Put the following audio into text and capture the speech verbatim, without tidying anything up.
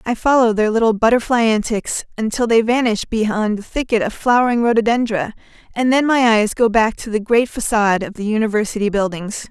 I follow their little butterfly antics until they vanish behind the thicket of flowering rhododendra, and then my eyes go back to the great facade of the university buildings.